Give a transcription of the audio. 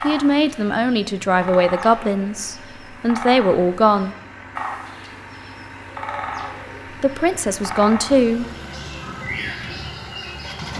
He had made them only to drive away the goblins, and they were all gone. The princess was gone too.